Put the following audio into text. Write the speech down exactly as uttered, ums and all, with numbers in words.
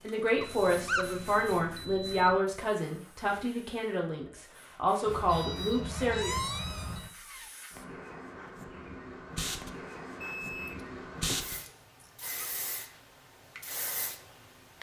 In the great forests of the far north lives Yowler's cousin, Tufty the Canada lynx, also called Loup Cervier.